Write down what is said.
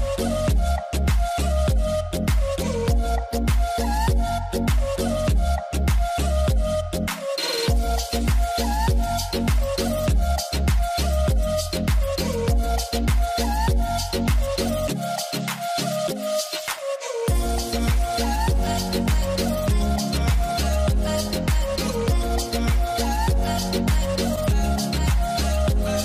(no speech)